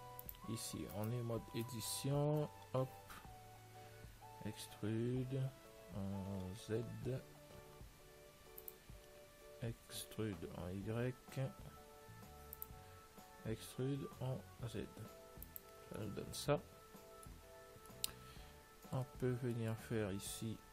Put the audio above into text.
Ici, on est mode édition. Hop. Extrude. En Z. Extrude en Y. Extrude en Z. Ça nous donne ça. On peut venir faire ici